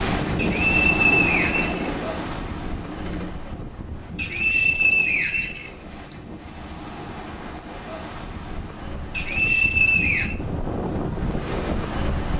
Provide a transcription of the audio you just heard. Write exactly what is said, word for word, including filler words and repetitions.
(no speech)